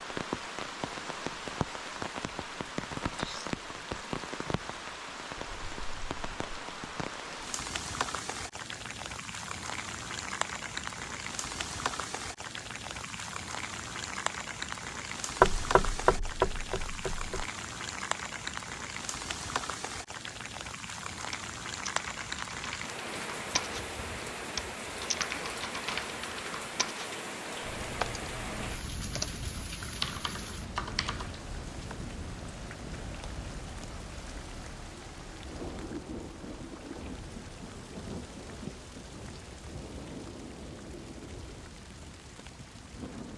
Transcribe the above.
(no speech)